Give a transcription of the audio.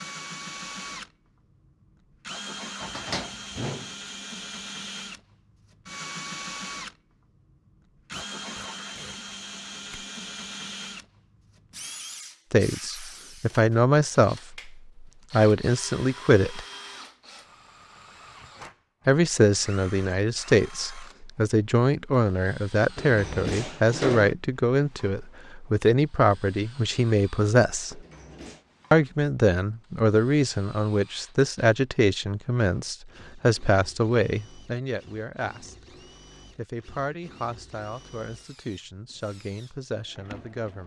States. If I know myself, I would instantly quit it. Every citizen of the United States, as a joint owner of that territory, has the right to go into it with any property which he may possess. The argument then, or the reason on which this agitation commenced, has passed away, and yet we are asked, if a party hostile to our institutions shall gain possession of the government,